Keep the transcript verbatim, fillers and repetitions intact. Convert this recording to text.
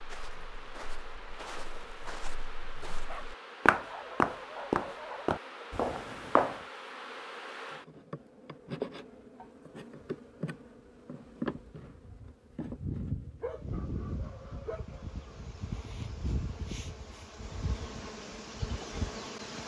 (no speech)